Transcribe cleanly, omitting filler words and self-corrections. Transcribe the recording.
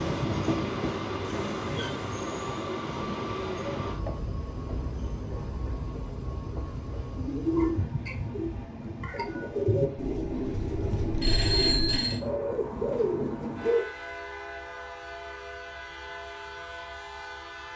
(no speech)